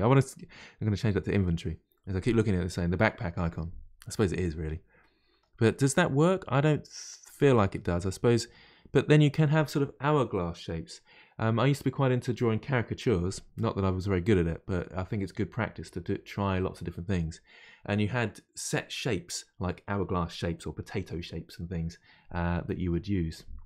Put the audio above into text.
I'm going to change that to inventory. As I keep looking at it saying the backpack icon. I suppose it is really. But does that work? I don't feel like it does, I suppose. But then you can have sort of hourglass shapes. I used to be quite into drawing caricatures. Not that I was very good at it, but I think it's good practice to try lots of different things. And you had set shapes, like hourglass shapes or potato shapes and things that you would use.